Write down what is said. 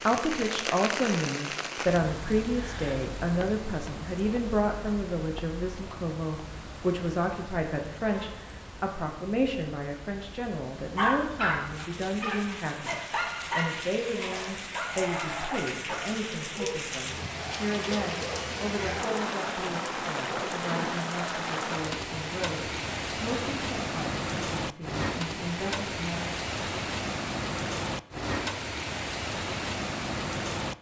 Alpha Pitched also knew that on the previous day another peasant had even brought from the village of Vismukovo, which was occupied by the French, a proclamation by a French general that no harm would be done to the inhabitants, and if they remained they would be paid for anything taken from them. Here again, over the whole Japanese front, arising west of the Zoroastrian road, smoky tent fires were smoking in incandescent masses.